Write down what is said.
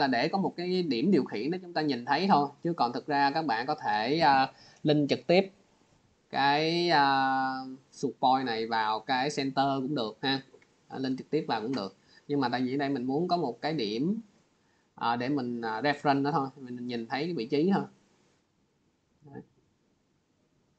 là để có một cái điểm điều khiển để chúng ta nhìn thấy thôi, chứ còn thực ra các bạn có thể link trực tiếp cái sụt point này vào cái center cũng được ha, link trực tiếp vào cũng được. Nhưng mà tại vì ở đây mình muốn có một cái điểm để mình reference đó thôi, mình nhìn thấy cái vị trí thôi. Đấy.